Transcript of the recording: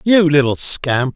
You little scamp!